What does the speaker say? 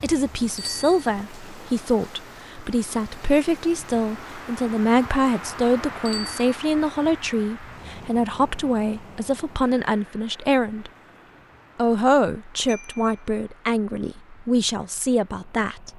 "It is a piece of silver," he thought, but he sat perfectly still until the magpie had stowed the coin safely in the hollow tree and had hopped away as if upon an unfinished errand. "Oh ho," chirped Whitebird angrily, "we shall see about that."